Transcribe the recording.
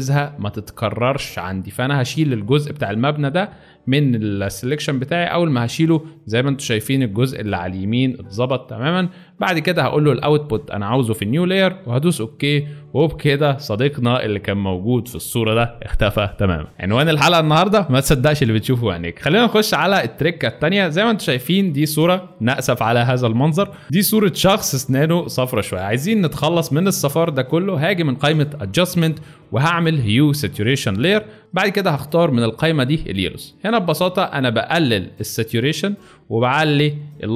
ما تتكررش عندي، فانا هشيل الجزء بتاع المبنى ده من السلكشن بتاعي. اول ما هشيله زي ما انتم شايفين الجزء اللي على اليمين اتظبط تماما. بعد كده هقول له الاوتبوت انا عاوزه في النيو لاير وهدوس اوكي، وبكده صديقنا اللي كان موجود في الصوره ده اختفى تماما. عنوان الحلقه النهارده ما تصدقش اللي بتشوفه عينيك. خلينا نخش على التريكه الثانيه. زي ما انتم شايفين دي صوره، نأسف على هذا المنظر، دي صوره شخص اسنانه صفرة شويه. عايزين نتخلص من الصفار ده كله، هاجي من قائمه ادجستمنت وهعمل هيو ساتوريشن لاير. بعد كده هختار من القائمه دي اليلوز. هنا ببساطه انا بقلل الساتوريشن وبعلي